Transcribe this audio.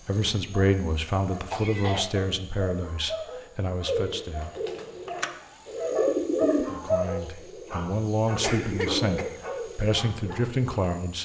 ever since Braden was found at the foot of those stairs in Paradise, and I was fetched there. Reclined in one long sleeping descent, passing through drifting clouds,